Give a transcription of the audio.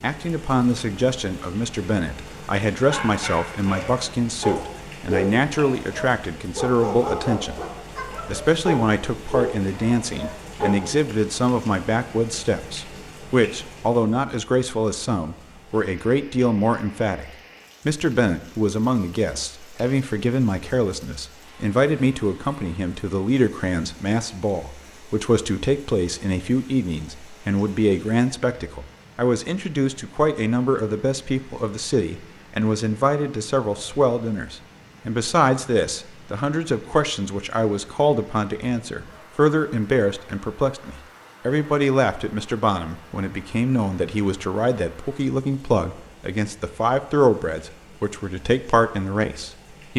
Acting upon the suggestion of Mr. Bennett, I had dressed myself in my buckskin suit, and I naturally attracted considerable attention, especially when I took part in the dancing and exhibited some of my backwoods steps, which, although not as graceful as some, were a great deal more emphatic. Mr. Bennett, who was among the guests, having forgiven my carelessness, invited me to accompany him to the Liederkranz masked ball, which was to take place in a few evenings and would be a grand spectacle. I was introduced to quite a number of the best people of the city and was invited to several swell dinners. And besides this, the hundreds of questions which I was called upon to answer further embarrassed and perplexed me. Everybody laughed at Mr. Bonham when it became known that he was to ride that poky-looking plug against the 5 thoroughbreds which were to take part in the race.